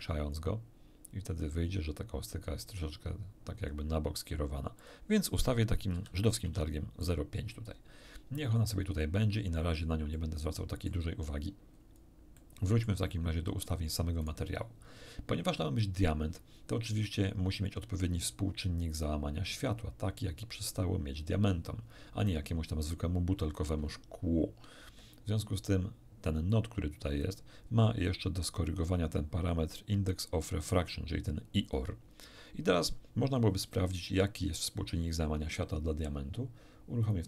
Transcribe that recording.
mieszając go. I wtedy wyjdzie, że ta kaustyka jest troszeczkę tak jakby na bok skierowana. Więc ustawię takim żydowskim targiem 0,5 tutaj. Niech ona sobie tutaj będzie i na razie na nią nie będę zwracał takiej dużej uwagi. Wróćmy w takim razie do ustawień samego materiału. Ponieważ to ma być diament, to oczywiście musi mieć odpowiedni współczynnik załamania światła, taki jaki przestało mieć diamentom, a nie jakiemuś tam zwykłemu butelkowemu szkłu. W związku z tym ten not, który tutaj jest, ma jeszcze do skorygowania ten parametr Index of Refraction, czyli ten IOR. I teraz można byłoby sprawdzić, jaki jest współczynnik załamania światła dla diamentu. Uruchomię